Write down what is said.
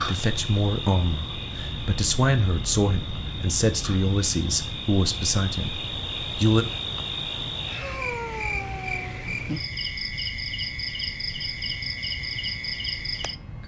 to fetch more armor. But the swineherd saw him and said to Ulysses, who was beside him,